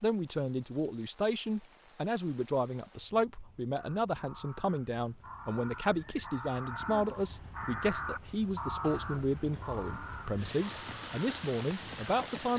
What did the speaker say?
Then we turned into Waterloo Station, and as we were driving up the slope, we met another hansom coming down, and when the cabbie kissed his hand and smiled at us, we guessed that he was the sportsman we had been following the premises, and this morning, about the time